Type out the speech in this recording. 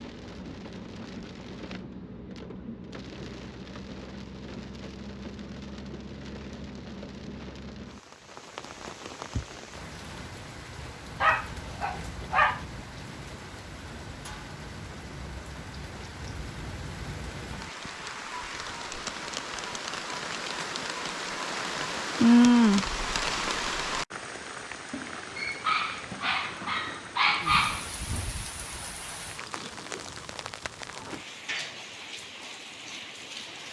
(no speech)